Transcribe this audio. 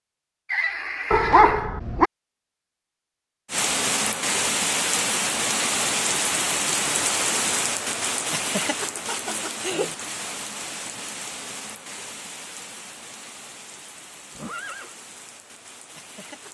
(no speech)